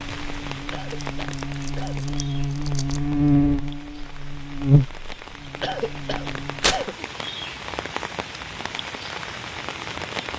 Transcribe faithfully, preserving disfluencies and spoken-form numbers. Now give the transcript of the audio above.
(no speech)